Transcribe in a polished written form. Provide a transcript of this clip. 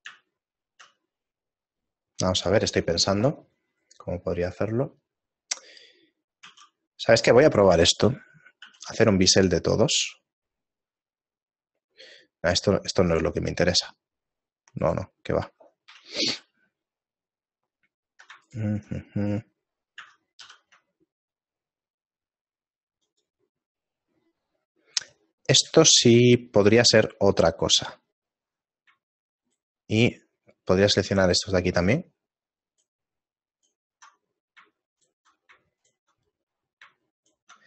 Vamos a ver, estoy pensando cómo podría hacerlo. ¿Sabes qué? Voy a probar esto. Hacer un bisel de todos. Esto no es lo que me interesa. No, ¿qué va? Esto sí podría ser otra cosa. Y podría seleccionar estos de aquí también.